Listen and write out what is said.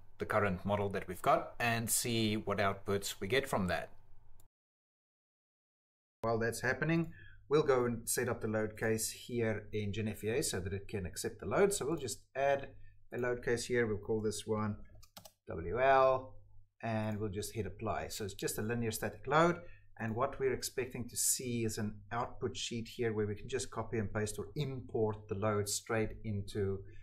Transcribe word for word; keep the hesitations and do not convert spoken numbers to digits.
the current model that we've got and see what outputs we get from that. While that's happening, we'll go and set up the load case here in GenFEA so that it can accept the load. So we'll just add a load case here. We'll call this one W L and we'll just hit apply. So it's just a linear static load, and what we're expecting to see is an output sheet here where we can just copy and paste or import the load straight into